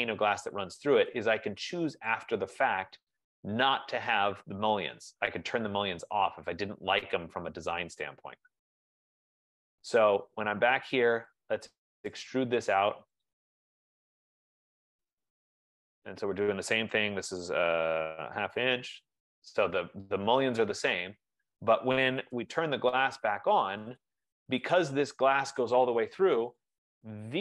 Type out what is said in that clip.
of glass that runs through it is I can choose after the fact not to have the mullions. I could turn the mullions off if I didn't like them from a design standpoint. So when I'm back here, let's extrude this out. And so we're doing the same thing. This is a 1/2 inch. So the mullions are the same. But when we turn the glass back on, because this glass goes all the way through,